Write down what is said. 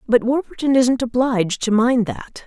But Warburton isn't obliged to mind that.